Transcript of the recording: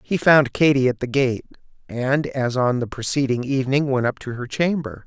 He found Katie at the gate, and, as on the preceding evening, went up to her chamber.